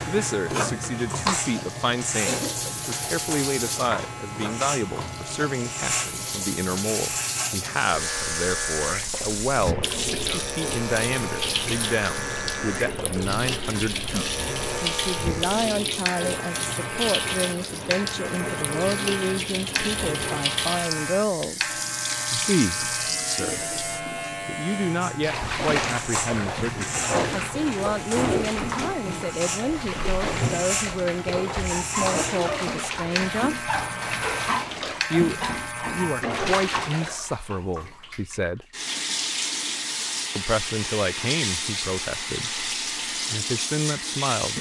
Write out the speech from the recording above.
Visser succeeded 2 feet of fine sand, which was carefully laid aside as being valuable for serving the captain of the inner mole. We have, therefore, a well 60 feet in diameter digged down to a depth of 900 feet. We should rely on Charlie as support during this adventure into the worldly regions peopled by fine girls. See, sir, that you do not yet quite apprehend the circumstances. I see you aren't losing any time, said Edwin, who thought as though he were engaging in small talk with a stranger. You are quite insufferable, she said. Compressed until I came, he protested. And if his thin lips smiled,